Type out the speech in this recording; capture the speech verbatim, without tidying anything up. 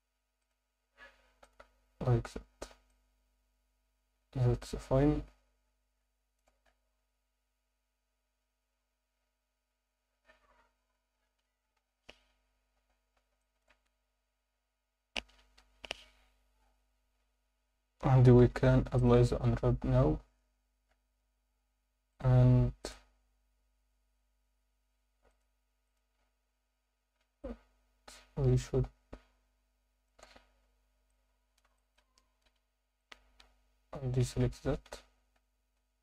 like that. That's fine. And we can apply the unwrap now, and we should deselect that.